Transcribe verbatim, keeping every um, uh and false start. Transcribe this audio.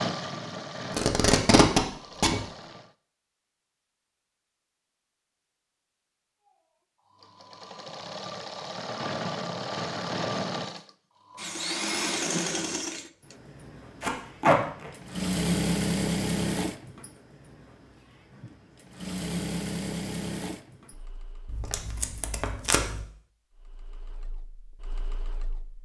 (no speech)